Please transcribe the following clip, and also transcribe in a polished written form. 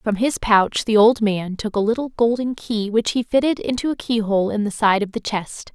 From his pouch the old man took a little golden key which he fitted into a keyhole in the side of the chest.